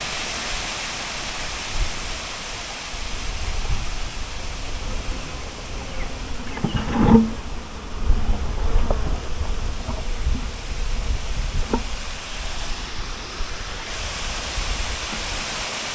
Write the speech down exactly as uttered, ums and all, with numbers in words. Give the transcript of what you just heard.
(no speech)